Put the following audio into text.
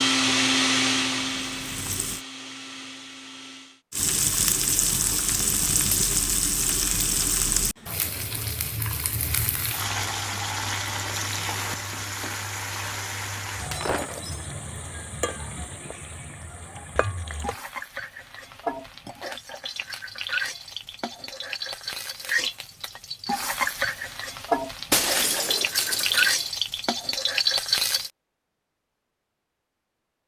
(no speech)